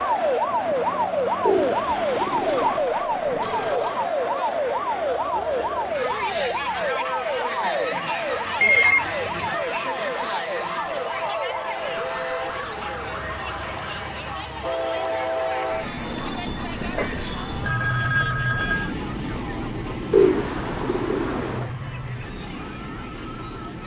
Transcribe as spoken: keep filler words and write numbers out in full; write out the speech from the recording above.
(no speech)